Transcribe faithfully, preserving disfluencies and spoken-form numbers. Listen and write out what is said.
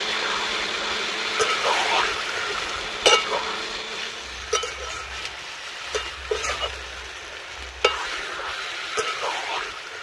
(no speech)